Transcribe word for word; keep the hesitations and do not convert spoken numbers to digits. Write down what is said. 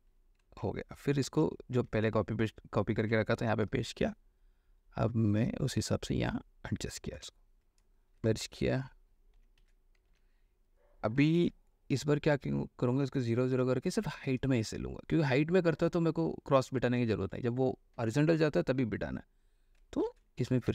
हो गया। फिर इसको जो पहले कॉपी पेस्ट कॉपी करके रखा था यहाँ पे पेस्ट किया। अब मैं उस हिसाब से यहाँ एडजस्ट किया, इसको दर्ज किया। अभी इस बार क्या करूँगा, इसको जीरो जीरो करके सिर्फ हाइट में इसे लूँगा, क्योंकि हाइट में करता है तो मेरे को क्रॉस बिठाने की ज़रूरत नहीं, जब वो हॉरिजॉन्टल जाता है तभी बिठाना है। तो इसमें फिर